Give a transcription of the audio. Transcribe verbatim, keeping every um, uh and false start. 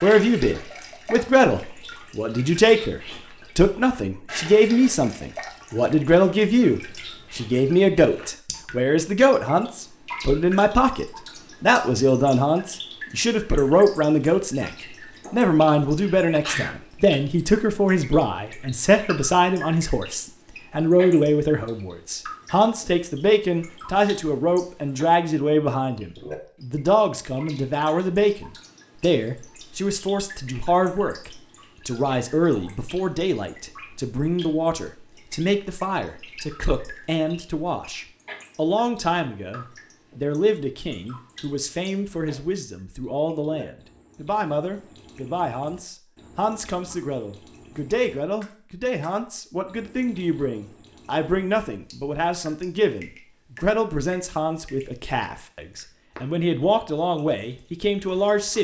Where have you been? With Gretel. What did you take her? Took nothing. She gave me something. What did Gretel give you? She gave me a goat. Where is the goat, Hans? Put it in my pocket. That was ill done, Hans. You should have put a rope round the goat's neck. Never mind, we'll do better next time. Then he took her for his bride, and set her beside him on his horse, and rode away with her homewards. Hans takes the bacon, ties it to a rope, and drags it away behind him. The dogs come and devour the bacon. There, she was forced to do hard work, to rise early, before daylight, to bring the water, to make the fire, to cook, and to wash. A long time ago, there lived a king who was famed for his wisdom through all the land. Goodbye, Mother. Goodbye, Hans. Hans comes to Gretel. Good day, Gretel. Good day, Hans. What good thing do you bring? I bring nothing, but would have something given. Gretel presents Hans with a calf. And when he had walked a long way, he came to a large city.